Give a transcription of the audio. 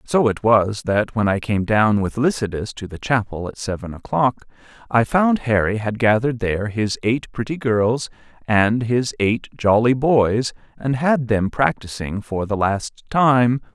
So it was that when I came down with Lycidas to the chapel at 7 o'clock, I found Harry had gathered there his 8 pretty girls and his 8 jolly boys, and had them practicing for the last time